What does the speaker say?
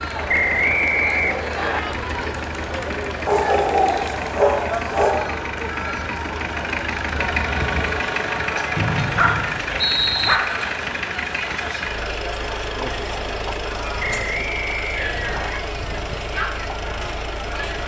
(no speech)